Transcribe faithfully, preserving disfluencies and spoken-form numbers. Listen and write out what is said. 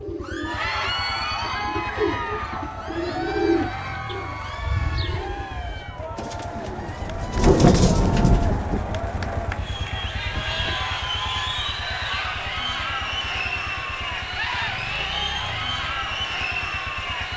(no speech)